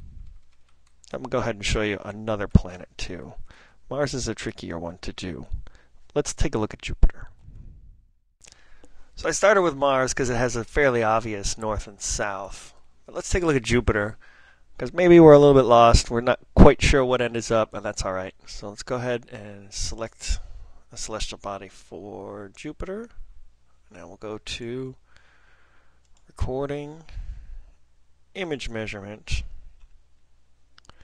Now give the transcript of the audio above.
I'm going to go ahead and show you another planet too. Mars is a trickier one to do. Let's take a look at Jupiter. So I started with Mars because it has a fairly obvious north and south. But let's take a look at Jupiter because maybe we're a little bit lost. We're not quite sure what end is up, and that's all right. So let's go ahead and select a celestial body for Jupiter. Now we'll go to Recording, Image Measurement.